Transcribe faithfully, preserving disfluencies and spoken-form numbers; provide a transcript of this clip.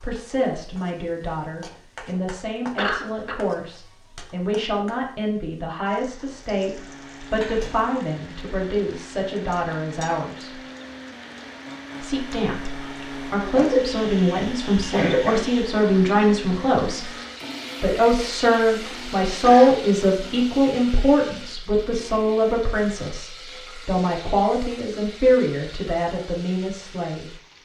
Persist, my dear daughter, in the same excellent course, and we shall not envy the highest estate, but defy them to produce such a daughter as ours. Seat damp. Are clothes absorbing wetness from seed, or seed absorbing dryness from clothes? But, oh, sir, my soul is of equal importance with the soul of a princess, though my quality is inferior to that of the meanest slave.